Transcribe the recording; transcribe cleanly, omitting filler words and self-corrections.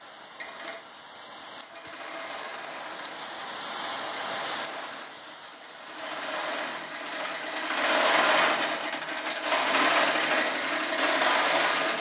(no speech)